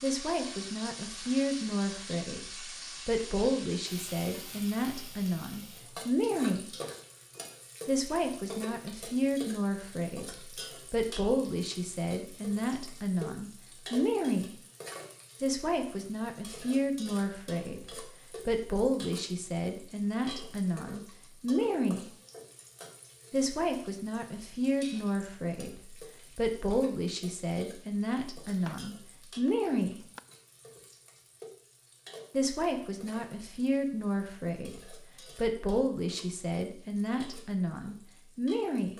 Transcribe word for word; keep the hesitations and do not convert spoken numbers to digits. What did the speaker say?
His wife was not afeard nor afraid, but boldly she said, and that anon, Mary! His wife was not afeard nor afraid, but boldly she said, and that anon, Mary! His wife was not afeard nor afraid, but boldly she said, and that anon, Mary! His wife was not afeard nor afraid, but boldly she said, and that anon, Mary! His wife was not afeard nor afraid, but boldly she said, and that anon, Mary!